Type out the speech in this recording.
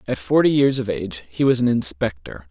At 40 years of age, he was an inspector.